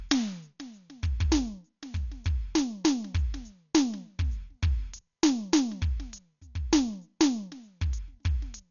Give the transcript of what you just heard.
(no speech)